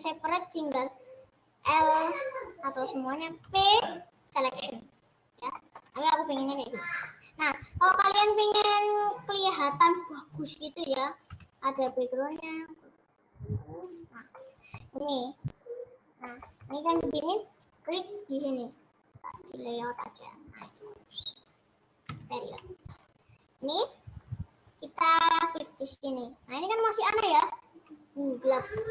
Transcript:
separate single, L atau semuanya P selection. Ya, aku pengennya kayak gitu. Nah, kalau kalian pengen kelihatan bagus gitu ya, ada backgroundnya. Nah, ini. Nah, ini kan begini, klik di sini, di layout aja. Nah, period. Ini kita klik di sini. Nah, ini kan masih aneh ya, gelap.